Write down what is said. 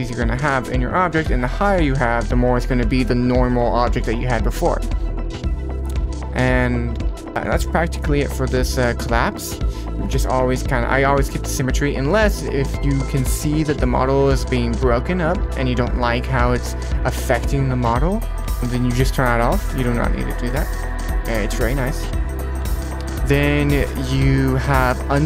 you're going to have in your object, and the higher you have, the more it's going to be the normal object that you had before. And that's practically it for this collapse. Just always I always keep the symmetry, unless if you can see that the model is being broken up and you don't like how it's affecting the model, then you just turn it off. You do not need to do that. It's very nice. Then you have